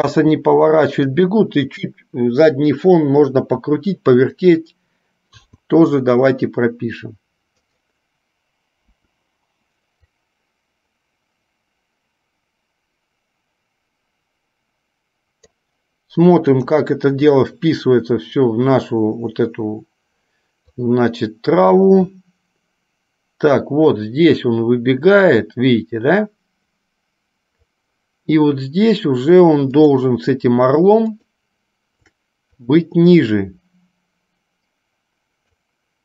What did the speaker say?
Сейчас они поворачивают, бегут, и чуть задний фон можно покрутить, повертеть. Тоже давайте пропишем. Смотрим, как это дело вписывается все в нашу вот эту, значит, траву. Так, вот здесь он выбегает, видите, да? И вот здесь уже он должен с этим орлом быть ниже.